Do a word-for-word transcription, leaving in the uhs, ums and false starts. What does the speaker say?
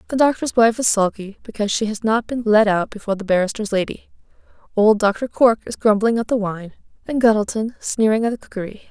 The doctor's wife is sulky because she has not been let out before the barrister's lady. Old Doctor Cork is grumbling at the wine, and Guttleton sneering at the cookery.